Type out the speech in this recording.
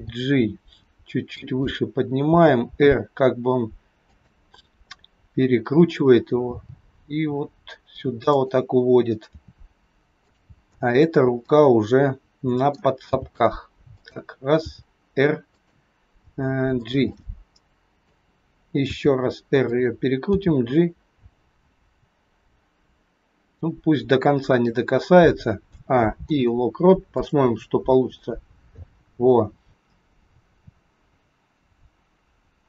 G чуть-чуть выше поднимаем, R как бы он перекручивает его и вот сюда вот так уводит. А эта рука уже на подсобках. Так, раз, R, G. Еще раз R ее перекрутим, G. Ну, пусть до конца не докасается. И локрот. Посмотрим, что получится. Во.